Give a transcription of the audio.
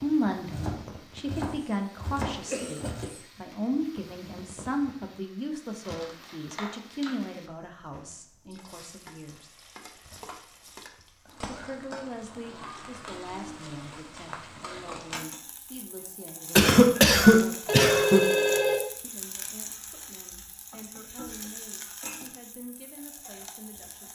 Inland, she had begun cautiously by only giving him some of the useless old keys which accumulate about a house in course of years. Burglar Leslie was the last man to attempt remotely feed Lucy and and her own maid, who had been given a place in the Duchess'